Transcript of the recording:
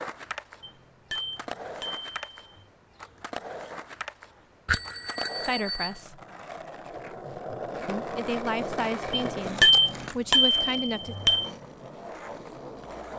Cider press. Is a life-size painting, which he was kind enough to